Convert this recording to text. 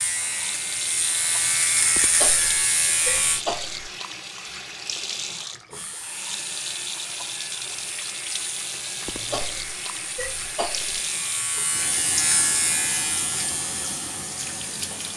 (no speech)